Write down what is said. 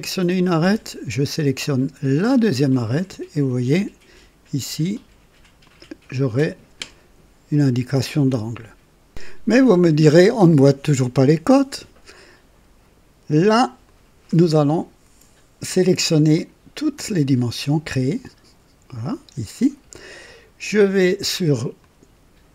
Sélectionner une arête, je sélectionne la deuxième arête et vous voyez ici j'aurai une indication d'angle. Mais vous me direz, on ne voit toujours pas les côtes. Là nous allons sélectionner toutes les dimensions créées. Voilà, ici je vais sur